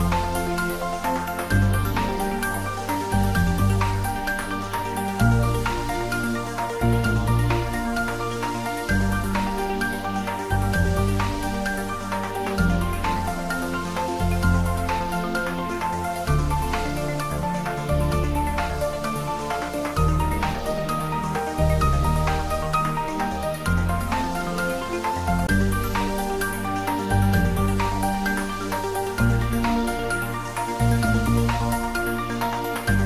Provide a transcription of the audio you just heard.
(no speech)